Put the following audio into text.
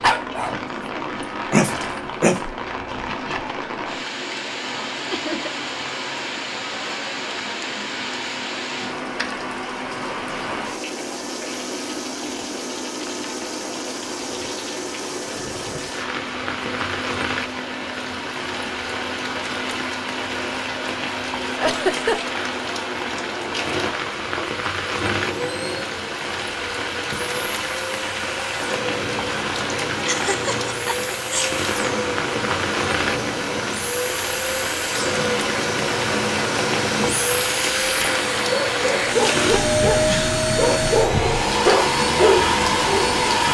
(no speech)